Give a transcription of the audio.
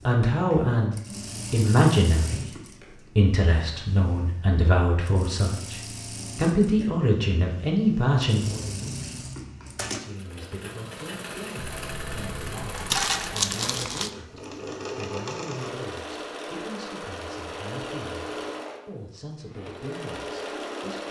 and how an imaginary interest known and devoured for such can be the origin of any passion. Sensible